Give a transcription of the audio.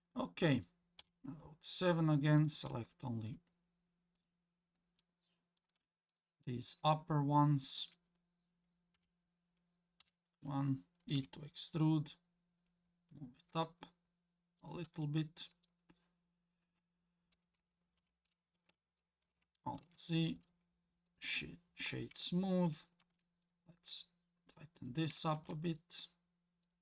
Okay, I'll go to 7 again, select only these upper ones. 1, E to extrude, move it up a little bit. Alt-Z, shade smooth. Let's tighten this up a bit.